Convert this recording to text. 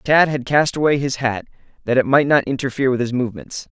Tad had cast away his hat, that it might not interfere with his movements.